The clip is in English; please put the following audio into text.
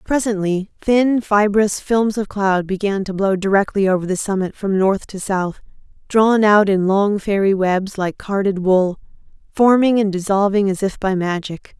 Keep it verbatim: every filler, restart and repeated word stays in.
Presently, thin, fibrous films of cloud began to blow directly over the summit from north to south, drawn out in long fairy webs like carded wool, forming and dissolving as if by magic.